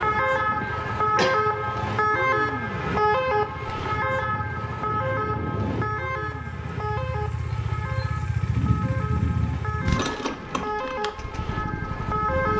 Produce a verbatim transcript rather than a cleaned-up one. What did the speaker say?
(no speech)